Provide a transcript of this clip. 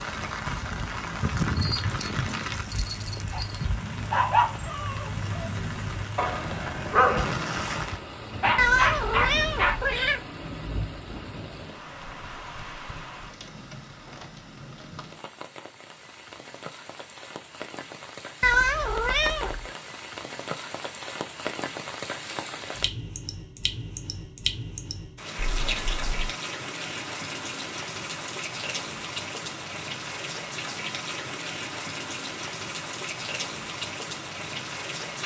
(no speech)